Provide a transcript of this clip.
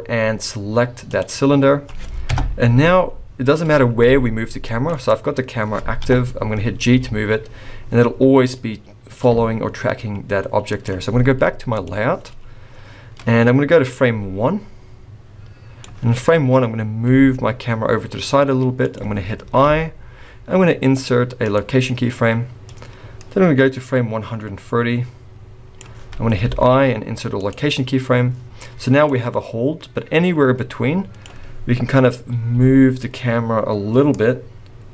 and select that cylinder. And now it doesn't matter where we move the camera. So I've got the camera active. I'm going to hit G to move it, and it'll always be following or tracking that object there. So I'm going to go back to my layout, and I'm going to go to frame 1. And in frame 1, I'm going to move my camera over to the side a little bit. I'm going to hit I. I'm going to insert a location keyframe. Then I'm going to go to frame 130. I'm going to hit I and insert a location keyframe. So now we have a hold, but anywhere between, we can kind of move the camera a little bit